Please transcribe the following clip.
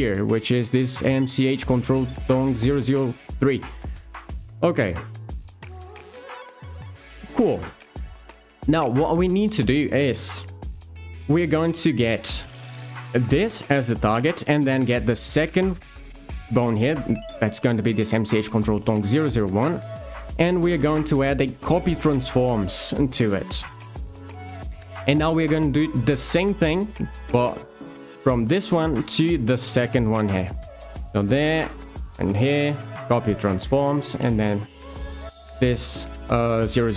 here, which is this AMCH control tone 003. Okay, cool. Now what we need to do is we're going to get this as the target and then get the second bone here. That's going to be this MCH control tone 001, and we're going to add a copy transforms to it. And now we're going to do the same thing, but from this one to the second one here. So there and here, copy transforms, and then this 001